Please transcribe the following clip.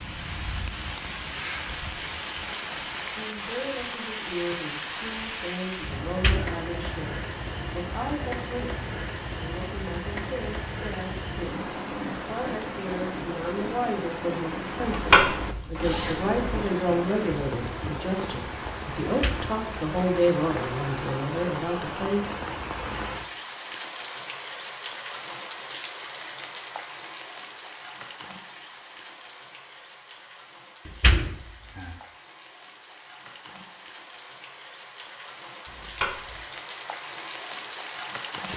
I'm very lucky this year with two friends, with a lawyer and others, so but ours actually, what will happen first? So I think what I fear none wiser for his offenses against the rights of a well-regulated digestion. If the oaks talk the whole day long, one to another, without defending,